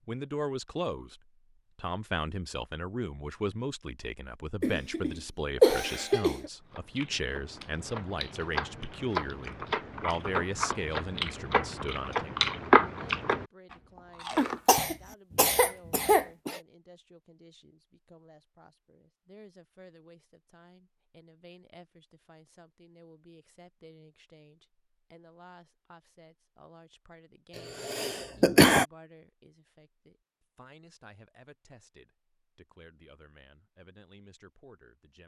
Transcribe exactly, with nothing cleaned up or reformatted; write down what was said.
When the door was closed, Tom found himself in a room which was mostly taken up with a bench for the display of precious stones, a few chairs, and some lights arranged peculiarly, while various scales and instruments stood on a table. Spread decline. When industrial conditions become less prosperous, there is a further waste of time and a vain efforts to find something that will be accepted in exchange, and the loss offsets a large part of the gain. Even the barter is affected. Finest I have ever tested, declared the other man, evidently Mister Porter, the gem